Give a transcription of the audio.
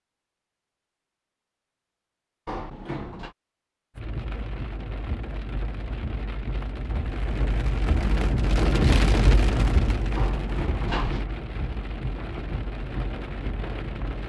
(no speech)